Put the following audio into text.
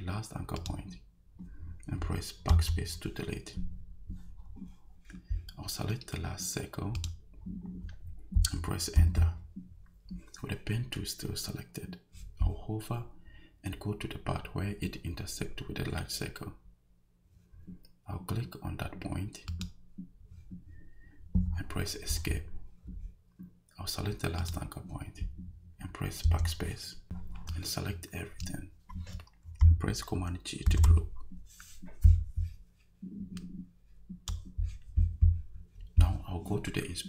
last anchor point and press backspace to delete. I'll select the last circle and press enter. With the pen tool still selected, I'll hover and go to the part where it intersects with the large circle. I'll click on that point and press escape. I'll select the last anchor point and press backspace and select everything. And press Command G to group. Now I'll go to the